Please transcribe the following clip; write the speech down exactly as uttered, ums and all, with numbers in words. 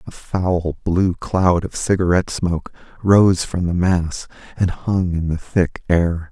A foul blue cloud of cigarette smoke rose from the mass and hung in the thick air.